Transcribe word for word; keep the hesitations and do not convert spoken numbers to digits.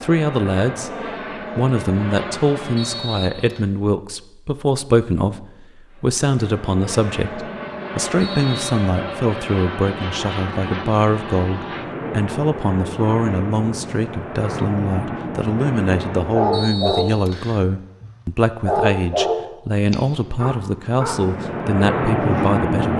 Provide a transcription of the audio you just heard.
Three other lads, one of them that tall thin squire Edmund Wilkes, before spoken of, were sounded upon the subject. A straight beam of sunlight fell through a broken shutter like a bar of gold, and fell upon the floor in a long streak of dazzling light that illuminated the whole room with a yellow glow. Black with age lay an older part of the castle than that peopled by the better